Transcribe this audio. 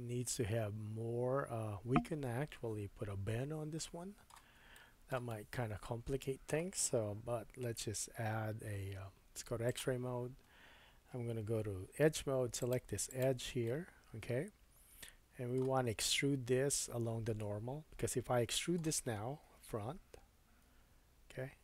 needs to have more. We can actually put a bend on this one. That might kind of complicate things, so but let's just add a let's go to X-ray mode. I'm going to go to edge mode, select this edge here, okay, and we want to extrude this along the normal, because if I extrude this now front, okay,